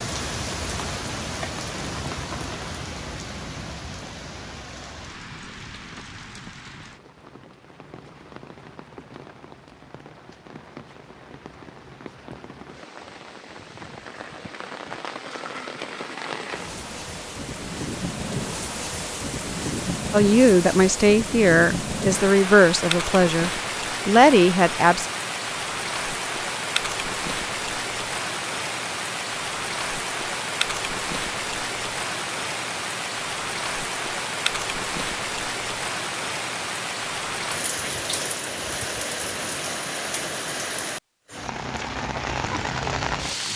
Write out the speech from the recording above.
Tell you that my stay here is the reverse of a pleasure. Letty had